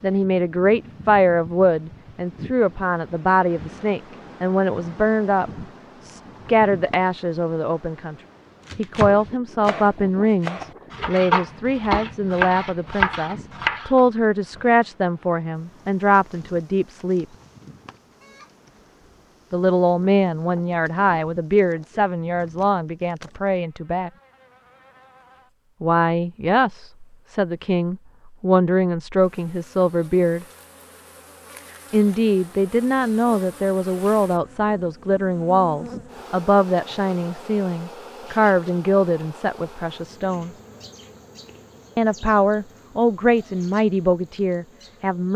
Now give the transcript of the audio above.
Then he made a great fire of wood, and threw upon it the body of the snake, and when it was burned up, scattered the ashes over the open country. He coiled himself up in rings, laid his 3 heads in the lap of the princess, told her to scratch them for him, and dropped into a deep sleep. The little old man, 1 yard high, with a beard 7 yards long, began to pray and to beg. "Why, yes," said the king, wondering and stroking his silver beard. Indeed, they did not know that there was a world outside those glittering walls, above that shining ceiling, carved and gilded and set with precious stones. "Man of power, O great and mighty Bogatyr, have mercy